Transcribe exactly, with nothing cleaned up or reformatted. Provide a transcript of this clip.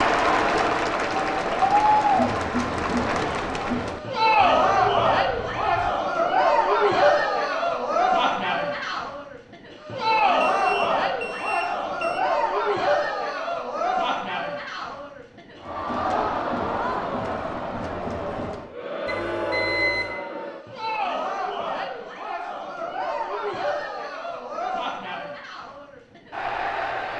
(no speech)